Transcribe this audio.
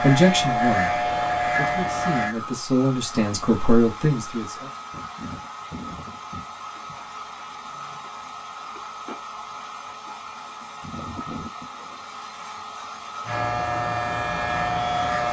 Objection 1. It would seem that the soul understands corporeal things through its